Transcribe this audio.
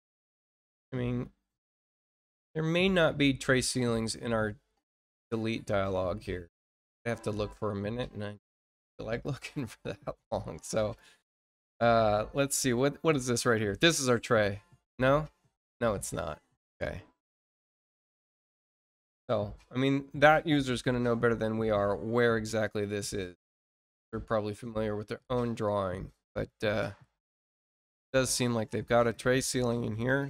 I mean, there may not be trace ceilings in our delete dialog here. I have to look for a minute, and I feel like looking for that long. So let's see, what is this right here? This is our tray. No, it's not. Okay. So I mean, that user is going to know better than we are where exactly this is. They're probably familiar with their own drawing, but it does seem like they've got a tray ceiling in here.